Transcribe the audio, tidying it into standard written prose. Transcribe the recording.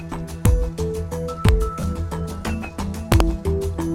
(no speech)